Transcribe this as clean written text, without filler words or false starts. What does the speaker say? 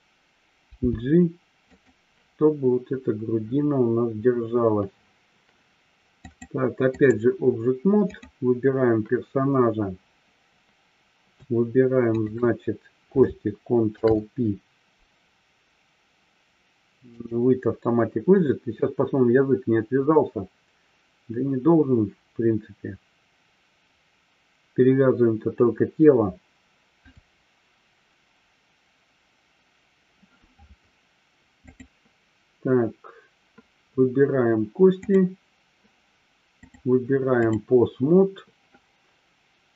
G, чтобы вот эта грудина у нас держалась. Так, опять же Object Mode, выбираем персонажа, выбираем, значит, кости, Ctrl-P, with Automatic Widget. И сейчас посмотрим, язык не отвязался, да не должен, в принципе. Перевязываем-то только тело. Так, выбираем кости, выбираем Pose Mode,